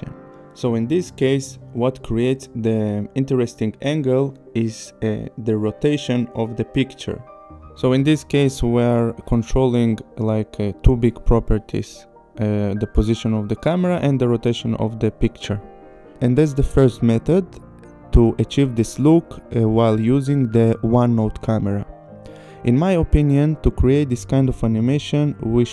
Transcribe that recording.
So in this case, what creates the interesting angle is the rotation of the picture. So in this case, we are controlling like two big properties, the position of the camera and the rotation of the picture. And that's the first method to achieve this look while using the one-note camera. In my opinion, to create this kind of animation, we